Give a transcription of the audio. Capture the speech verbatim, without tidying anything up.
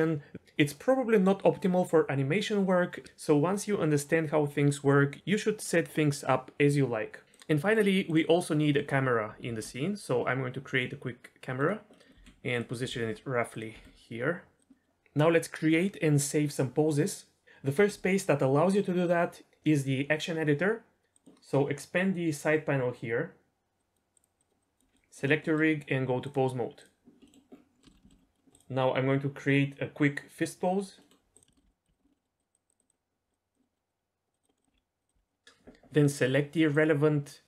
And it's probably not optimal for animation work, so once you understand how things work, you should set things up as you like. And finally, we also need a camera in the scene, so I'm going to create a quick camera and position it roughly here. Now let's create and save some poses. The first space that allows you to do that is the action editor. So expand the side panel here, select your rig and go to pose mode. Now I'm going to create a quick fist pose. Then select the relevant